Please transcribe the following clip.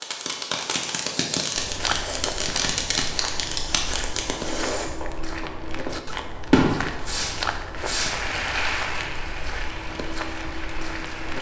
(no speech)